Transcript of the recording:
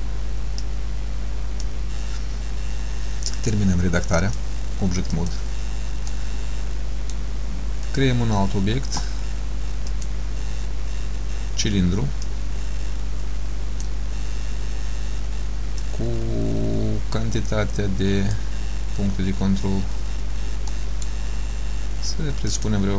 Terminăm redactarea. Object Mode. Creăm un alt obiect. Cilindru. Cu cantitatea de puncte de control. Să presupunem vreo